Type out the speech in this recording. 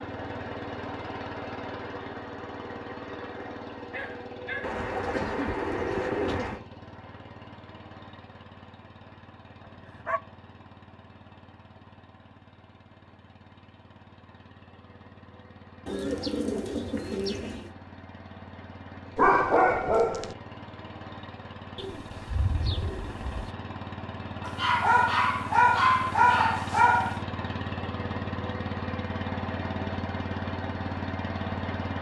(no speech)